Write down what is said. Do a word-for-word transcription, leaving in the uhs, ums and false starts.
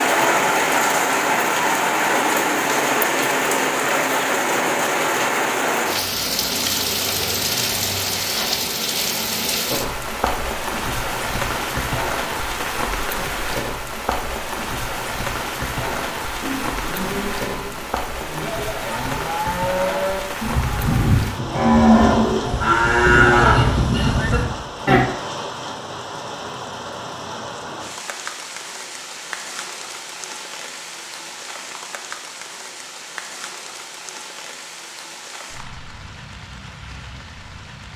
(no speech)